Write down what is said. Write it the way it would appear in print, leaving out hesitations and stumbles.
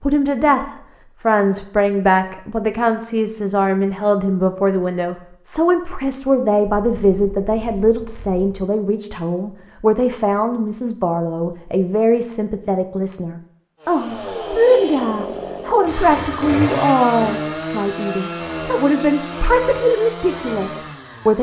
Put him to death!" Franz sprang back, but the Count seized his arm and held him before the window. So impressed were they by the visit that they had little to say until they reached home, where they found Mrs. Barlow a very sympathetic listener. "Oh, Linda, how impractical you are!" cried Edith. "That would have been perfectly ridiculous."